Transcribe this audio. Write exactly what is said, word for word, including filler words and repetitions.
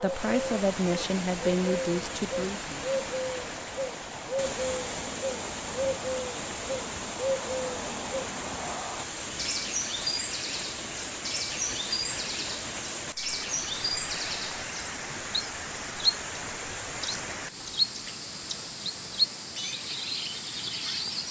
The price of admission had been reduced to three pounds.